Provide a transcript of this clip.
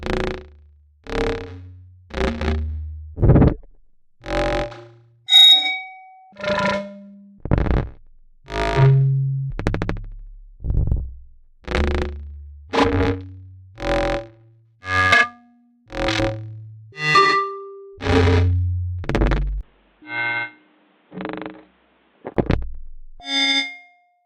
(no speech)